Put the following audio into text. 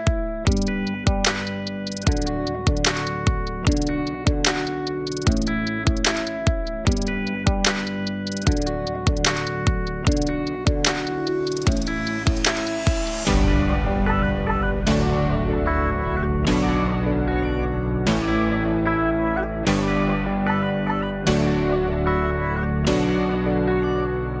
(no speech)